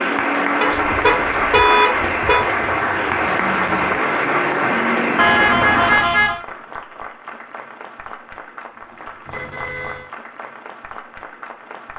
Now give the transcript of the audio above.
(no speech)